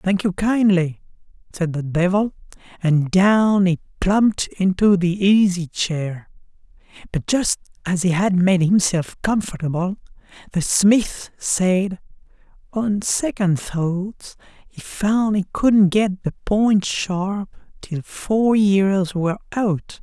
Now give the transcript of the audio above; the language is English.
"Thank you kindly," said the devil, and down he plumped into the easy chair. But just as he had made himself comfortable, the smith said, on second thoughts, he found he couldn't get the point sharp till 4 years were out.